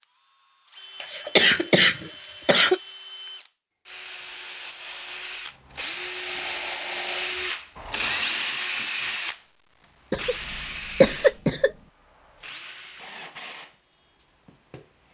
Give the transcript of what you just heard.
(no speech)